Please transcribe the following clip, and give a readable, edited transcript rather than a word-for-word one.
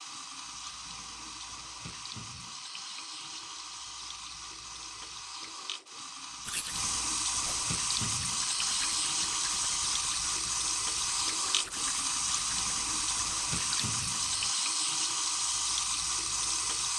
(no speech)